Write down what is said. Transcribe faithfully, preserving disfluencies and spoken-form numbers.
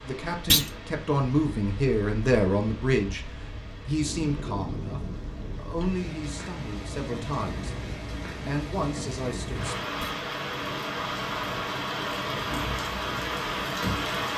The captain kept on moving here and there on the bridge. He seemed calm enough, only he stumbled several times, and once as I stood still.